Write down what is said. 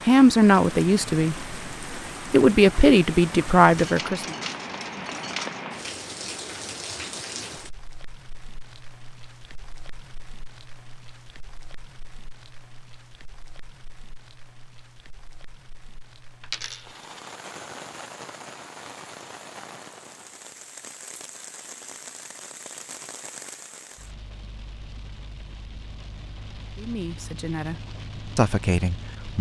Hams are not what they used to be. It would be a pity to be deprived of her Christmas. Me, said Janetta. Suffocating.